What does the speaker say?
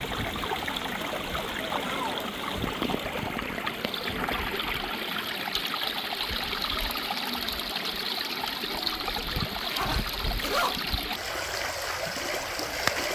(no speech)